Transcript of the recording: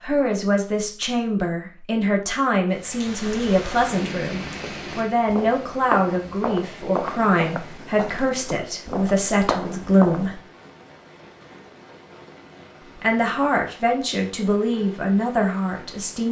Hers was this chamber. In her time it seemed to me a pleasant room, for then no cloud of grief or crime had cursed it with a settled gloom. And the heart ventured to believe another heart esteemed